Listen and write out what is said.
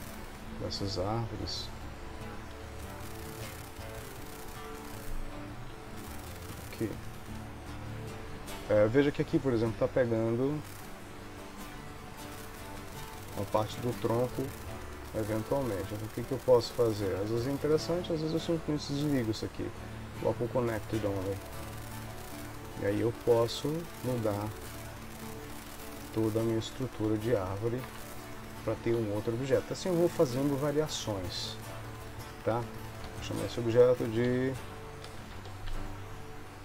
dessas árvores. Aqui. Veja que aqui, por exemplo, está pegando uma parte do tronco eventualmente. Então, o que eu posso fazer? Às vezes é interessante, às vezes eu simplesmente desligo isso aqui. Coloco o Connected Only. E aí eu posso mudar toda a minha estrutura de árvore para ter um outro objeto. Assim eu vou fazendo variações, tá? Vou chamar esse objeto de